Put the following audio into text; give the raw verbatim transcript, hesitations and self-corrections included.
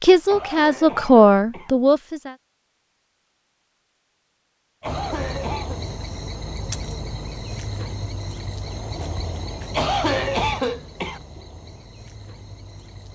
Kizzle-Kazzle-Core, the wolf is at